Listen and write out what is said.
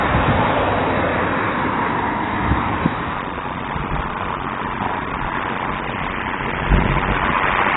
(no speech)